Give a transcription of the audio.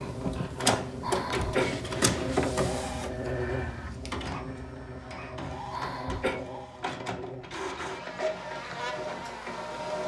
(no speech)